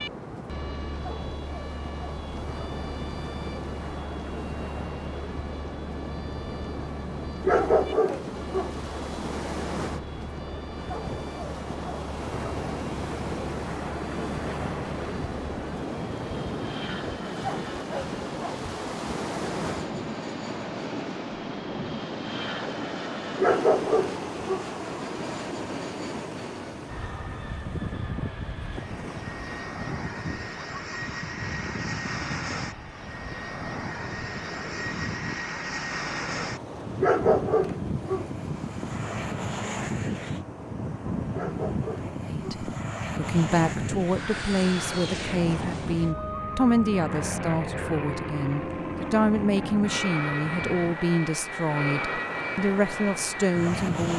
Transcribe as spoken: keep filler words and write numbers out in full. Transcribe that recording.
Looking back toward the place where the cave had been, Tom and the others started forward again. The diamond-making machinery had all been destroyed. The rattle of stones and balls